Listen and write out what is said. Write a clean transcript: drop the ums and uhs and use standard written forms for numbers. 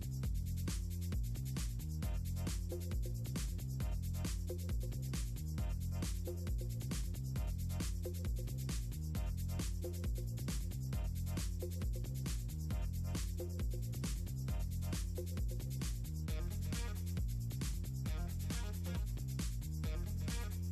(no speech)